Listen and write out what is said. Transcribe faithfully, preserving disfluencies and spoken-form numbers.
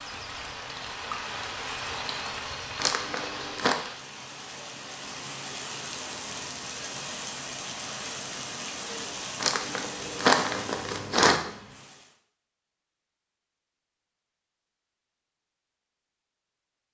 (no speech)